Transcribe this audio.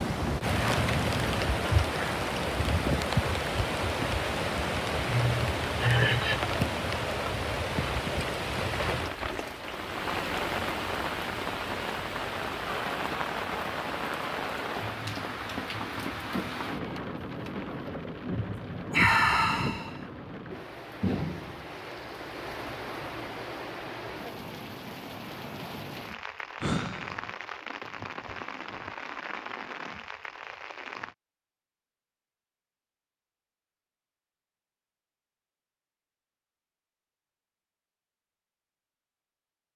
(no speech)